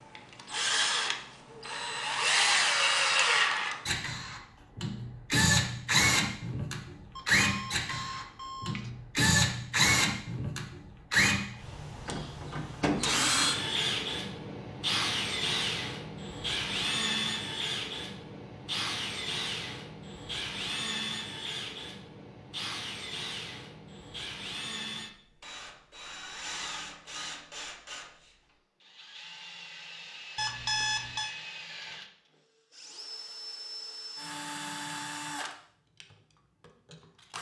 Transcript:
(no speech)